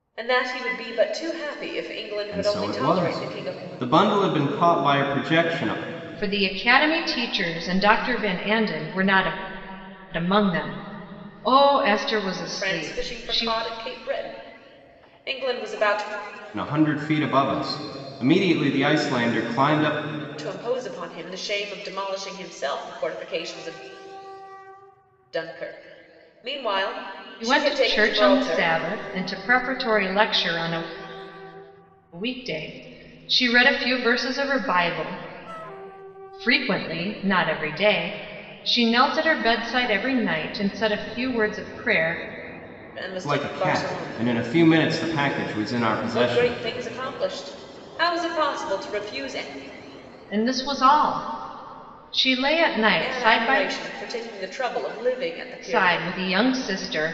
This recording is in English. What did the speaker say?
And that he would be but too happy if England would only tolerate the King of... The bundle had been caught by a projection. For the Academy teachers and Dr. Van Anden were not among them. Oh, Esther was asleep. France fishing for cod at Cape Breton. England was about 100 feet above us. Immediately the Icelander climbed up to impose upon him the shame of demolishing himself the fortifications of Dunkirk. Meanwhile, he went to church on the Sabbath and to preparatory lecture on a weekday. She read a few verses of her Bible. Frequently, not every day, she knelt at her bedside every night and said a few words of prayer. And was like a cat, and in a few minutes the package was in our possession. What great things accomplished. How was it possible to refuse it? And this was all. She lay at night side by side with a young sister